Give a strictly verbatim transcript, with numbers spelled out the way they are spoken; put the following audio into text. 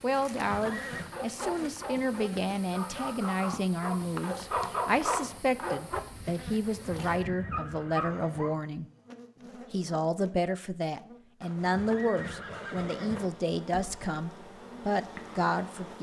Well, darling, as soon as Skinner began antagonizing our moves, I suspected that he was the writer of the letter of warning. He's all the better for that, and none the worse when the evil day does come, but God forgive